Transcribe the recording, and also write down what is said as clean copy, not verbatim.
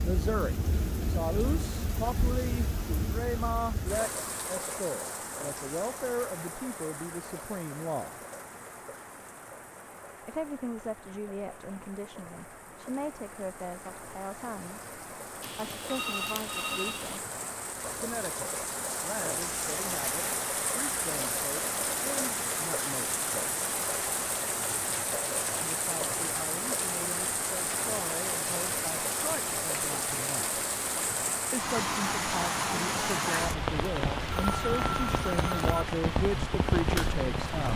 Missouri. Salus populi suprema lex estor. Let the welfare of the people be the supreme law. If everything was left to Juliet unconditionally, she may take her affairs out of Hale's hands. I should certainly advise her to do so. Connecticut. Land is steady habit. East Grand State. And not most states. In the South Sea Islands, the natives spread sorrow imposed by the stripes of black and white. This substance attached to the upper jaw of the whale and serves to strain the water which the creature takes up.